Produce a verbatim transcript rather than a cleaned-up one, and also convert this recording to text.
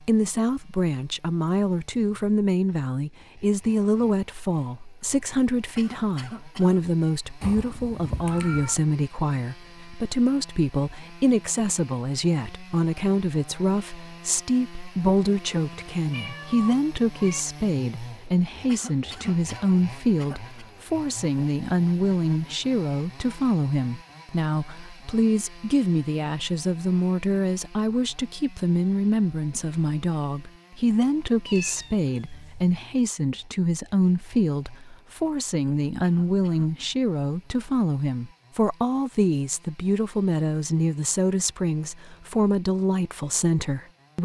In the South Branch, a mile or two from the main valley, is the Illilouette Fall, six hundred feet high, one of the most beautiful of all the Yosemite Choir, but to most people inaccessible as yet on account of its rough, steep, boulder-choked canyon. He then took his spade and hastened to his own field, forcing the unwilling Shiro to follow him. "Now, please give me the ashes of the mortar, as I wish to keep them in remembrance of my dog." He then took his spade and hastened to his own field, forcing the unwilling Shiro to follow him. For all these, the beautiful meadows near the Soda Springs form a delightful center.